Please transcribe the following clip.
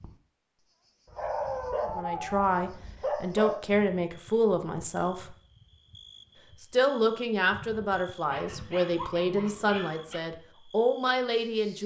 When I try and don't care to make a fool of myself. Still looking after the butterflies, where they played in the sunlight, said, "Oh, my lady and